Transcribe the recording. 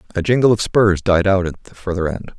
A jingle of spurs died out at the further end.